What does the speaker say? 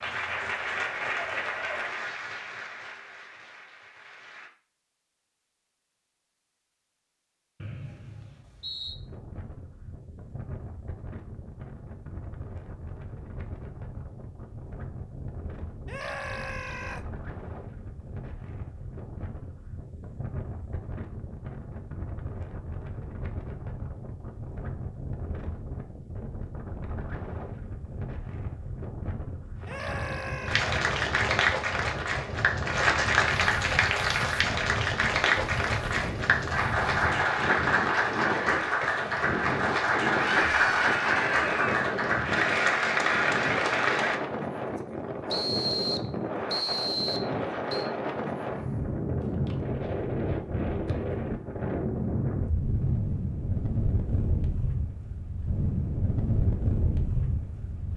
(no speech)